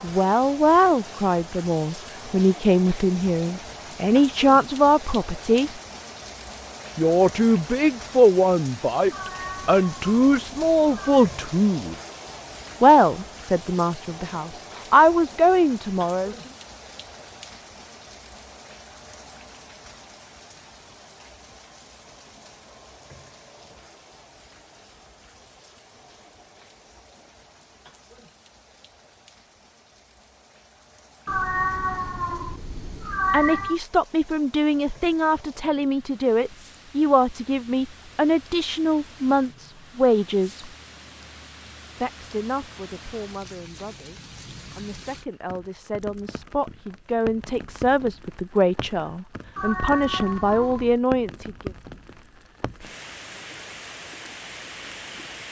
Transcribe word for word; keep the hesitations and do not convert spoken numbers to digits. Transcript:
"Well, well," cried the Moor, when he came within hearing, "any chance of our property?" "You're too big for one bite, and too small for two." "Well," said the master of the house, "I was going to morrow." "And if you stop me from doing a thing after telling me to do it, you are to give me an additional month's wages." Vexed enough were the poor mother and brothers, and the second eldest said on the spot he'd go and take service with the Gray Churl, and punish him by all the annoyance he'd give them.